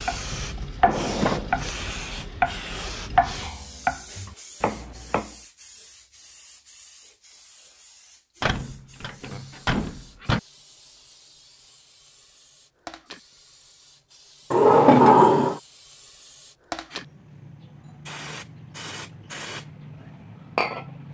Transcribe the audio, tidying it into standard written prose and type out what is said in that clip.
(no speech)